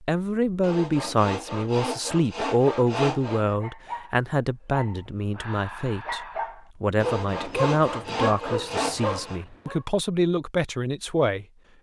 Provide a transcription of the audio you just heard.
Everybody besides me was asleep all over the world and had abandoned me to my fate. Whatever might come out of the darkness to seize me. It could possibly look better in its way.